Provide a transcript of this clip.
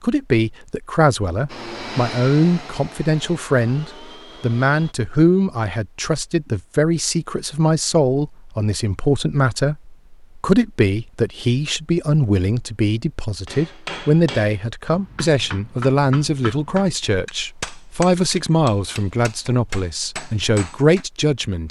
Could it be that Crasweller, my own confidential friend, the man to whom I had trusted the very secrets of my soul on this important matter, could it be that he should be unwilling to be deposited when the day had come? Possession of the lands of Little Christchurch, 5 or 6 miles from Gladstonopolis, and showed great judgment